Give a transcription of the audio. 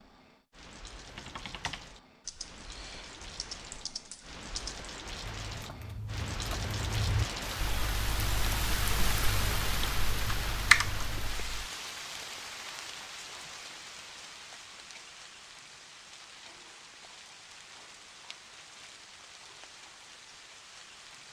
(no speech)